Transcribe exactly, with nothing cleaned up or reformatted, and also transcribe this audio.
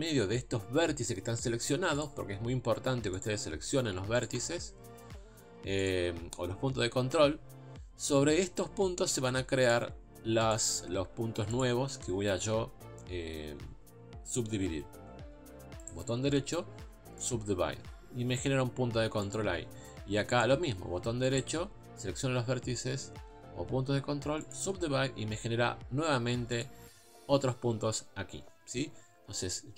medio de estos vértices que están seleccionados, porque es muy importante que ustedes seleccionen los vértices eh, o los puntos de control. Sobre estos puntos se van a crear las, los puntos nuevos que voy a yo eh, subdividir. Botón derecho, subdivide, y me genera un punto de control ahí. Y acá lo mismo, botón derecho, selecciono los vértices o puntos de control, subdivide, y me genera nuevamente otros puntos aquí, ¿sí? Entonces